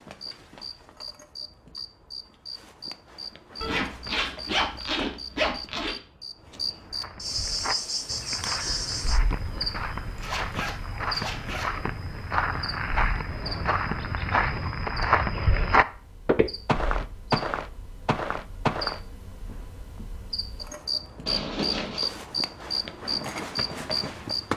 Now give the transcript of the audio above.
(no speech)